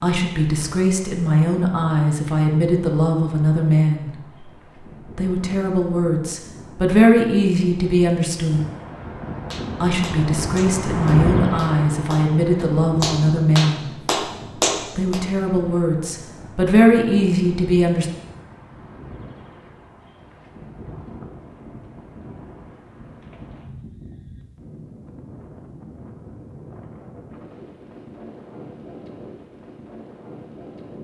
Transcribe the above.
I should be disgraced in my own eyes if I admitted the love of another man. They were terrible words, but very easy to be understood. I should be disgraced in my own eyes if I admitted the love of another man. They were terrible words, but very easy to be understood.